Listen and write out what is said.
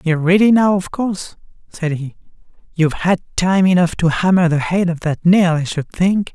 "You're ready now, of course," said he. "You've had time enough to hammer the head of that nail, I should think."